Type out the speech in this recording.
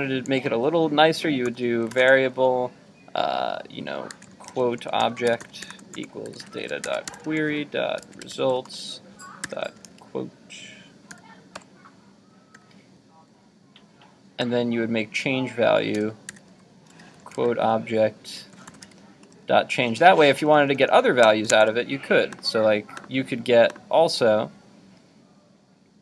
To make it a little nicer, you would do variable, quote object equals data.query.results.quote, and then you would make change value quote object dot change. That way, if you wanted to get other values out of it, you could. So like you could get also